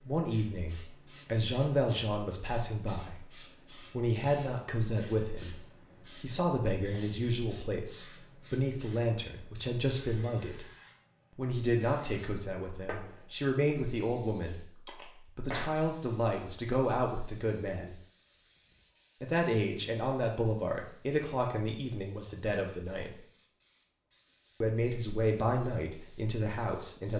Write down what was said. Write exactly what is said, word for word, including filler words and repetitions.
One evening, as Jean Valjean was passing by, when he had not Cosette with him, he saw the beggar in his usual place, beneath the lantern which had just been lighted. When he did not take Cosette with him, she remained with the old woman, but the child's delight was to go out with the good man. At that age, and on that boulevard, eight o'clock in the evening was the dead of the night, who had made his way by night into the house and had